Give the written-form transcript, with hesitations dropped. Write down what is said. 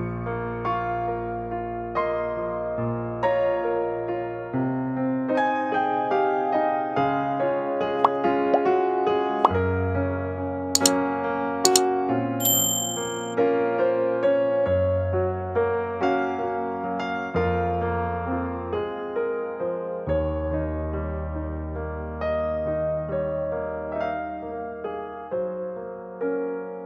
(no speech)